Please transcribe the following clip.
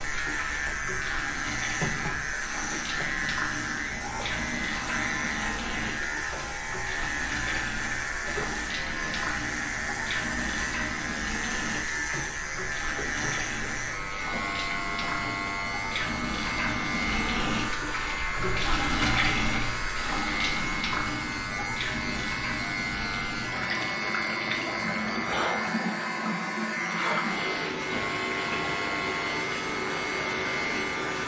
(no speech)